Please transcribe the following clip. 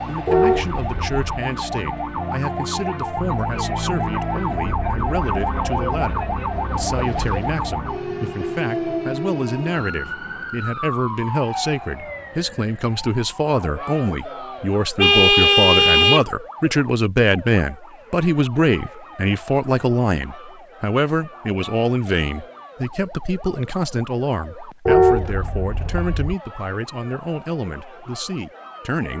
In the connection of the church and state, I have considered the former as subservient only and relative to the latter, a salutary maxim, if in fact, as well as in narrative, it had ever been held sacred. His claim comes to his father only, yours through both your father and mother. Richard was a bad man, but he was brave, and he fought like a lion. However, it was all in vain. They kept the people in constant alarm. Alfred, therefore, determined to meet the pirates on their own element, the sea. Turning,